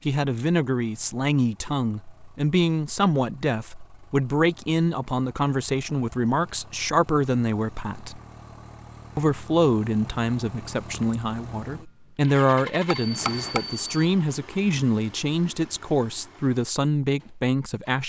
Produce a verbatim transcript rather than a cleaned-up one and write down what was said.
He had a vinegary, slangy tongue, and being somewhat deaf, would break in upon the conversation with remarks sharper than they were pat. Overflowed in times of exceptionally high water, and there are evidences that the stream has occasionally changed its course through the sun-baked banks of Ashley